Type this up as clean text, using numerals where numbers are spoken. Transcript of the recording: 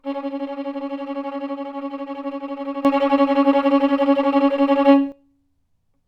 (no speech)